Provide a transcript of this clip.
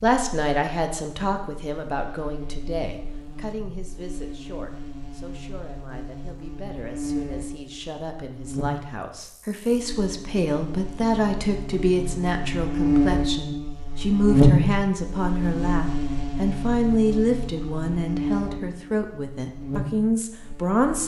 Last night I had some talk with him about going today, cutting his visit short. So sure am I that he'll be better as soon as he's shut up in his lighthouse. Her face was pale, but that I took to be its natural complexion. She moved her hands upon her lap, and finally lifted one and held her throat with it. Stockings, bronze